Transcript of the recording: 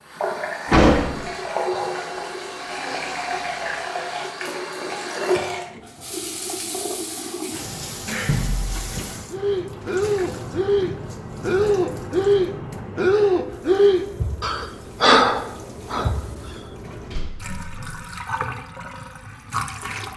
(no speech)